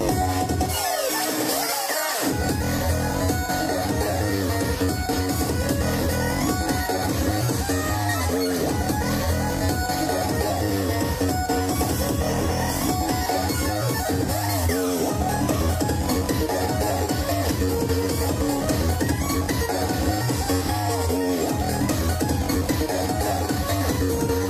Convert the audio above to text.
(no speech)